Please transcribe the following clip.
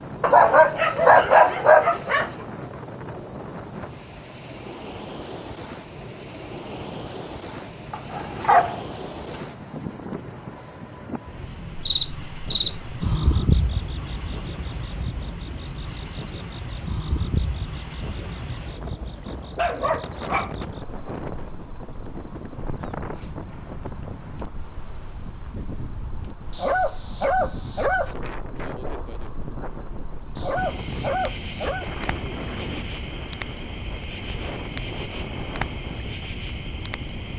(no speech)